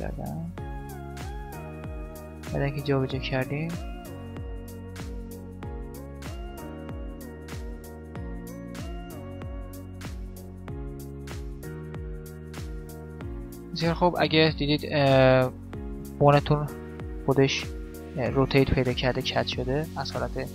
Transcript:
کردم. بعد اینکه جابجا کردیم بسیار خوب. اگه دیدید فونتون خودش روتیت پیدا کرده، کج شده، از حالت